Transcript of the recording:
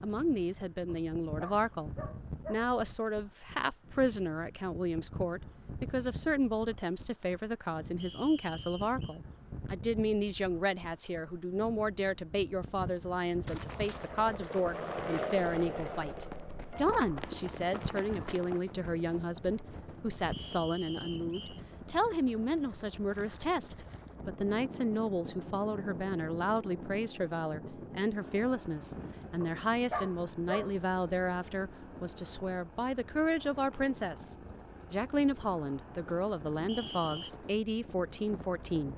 Among these had been the young Lord of Arkell, now a sort of half-prisoner at Count William's court because of certain bold attempts to favor the Cods in his own castle of Arkell. I did mean these young red hats here, who do no more dare to bait your father's lions than to face the Cods of Dork in fair and equal fight. Don, she said, turning appealingly to her young husband, who sat sullen and unmoved, tell him you meant no such murderous test. But the knights and nobles who followed her banner loudly praised her valor and her fearlessness, and their highest and most knightly vow thereafter was to swear by the courage of our princess. Jacqueline of Holland, the girl of the Land of Fogs, AD 1414.